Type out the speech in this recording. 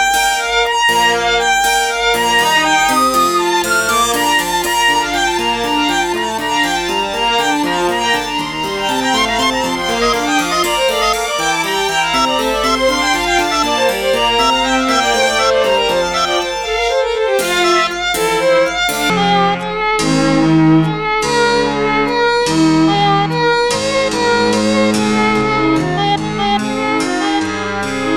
(no speech)